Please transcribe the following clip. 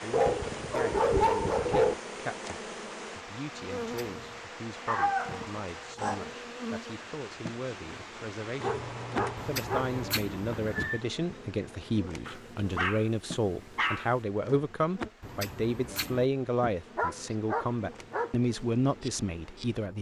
Very captive. The beauty and jewels of whose body he admired so much that he thought him worthy of preservation. The Philistines made another expedition against the Hebrews under the reign of Saul, and how they were overcome by David slaying Goliath in single combat. Enemies were not dismayed either at the